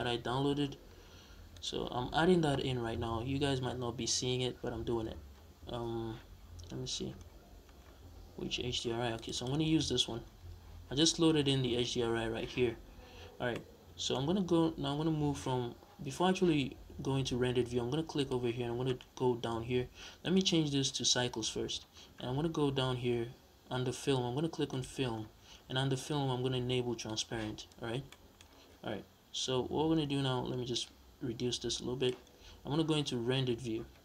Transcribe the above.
I downloaded. So I'm adding that in right now. You guys might not be seeing it, but I'm doing it. Let me see which HDRI. Okay, so I'm going to use this one. I just loaded in the HDRI right here. Alright, so I'm going to go now. I'm going to move from, before actually going to rendered view, I'm going to click over here. I'm going to go down here. Let me change this to cycles first, and I'm going to go down here under film. I'm going to click on film, and under film I'm going to enable transparent. Alright, so what we're going to do now, let me just reduce this a little bit. I'm going to go into rendered view.